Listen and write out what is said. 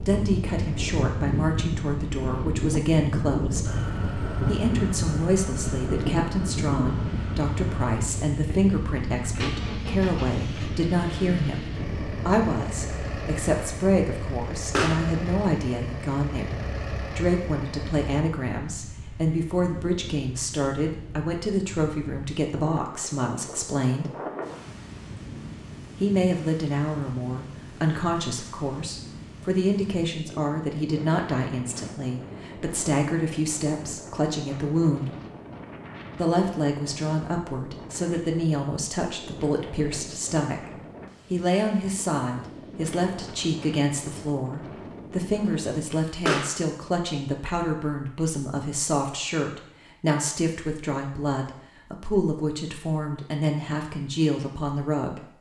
Dundee cut him short by marching toward the door, which was again closed. He entered so noiselessly that Captain Strawn, Dr. Price, and the fingerprint expert, Carraway, did not hear him. I was, except Sprague, of course, and I had no idea he'd gone there. Drake wanted to play anagrams, and before the bridge game started, I went to the trophy room to get the box, Miles explained. He may have lived an hour or more, unconscious, of course, for the indications are that he did not die instantly, but staggered a few steps, clutching at the wound. The left leg was drawn upward so that the knee almost touched the bullet-pierced stomach. He lay on his side, his left cheek against the floor, the fingers of his left hand still clutching the powder-burned bosom of his soft shirt, now stiffed with dry blood, a pool of which had formed and then half congealed upon the rug.